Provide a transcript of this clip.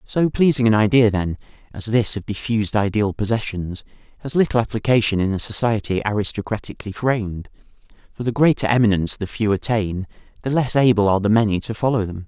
So pleasing an idea, then, as this of diffused ideal possessions has little application in a society aristocratically framed, for the greater eminence the few attain, the less able are the many to follow them.